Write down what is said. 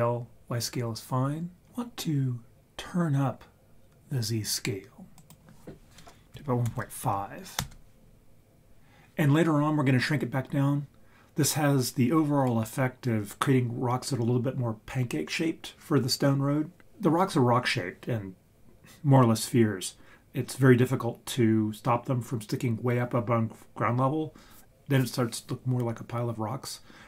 Y scale is fine. I want to turn up the Z scale to about 1.5. And later on, we're going to shrink it back down. This has the overall effect of creating rocks that are a little bit more pancake-shaped for the stone road. The rocks are rock-shaped and more or less spheres. It's very difficult to stop them from sticking way up above ground level. Then it starts to look more like a pile of rocks.